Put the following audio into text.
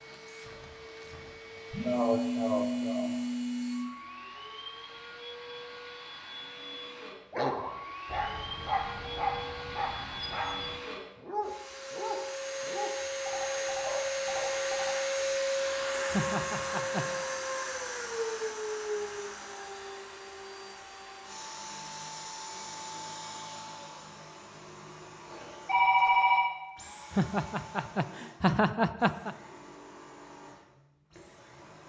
No, no, no.